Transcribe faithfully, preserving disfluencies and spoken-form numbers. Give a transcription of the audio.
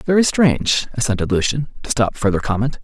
Very strange, assented Lucian, to stop further comment.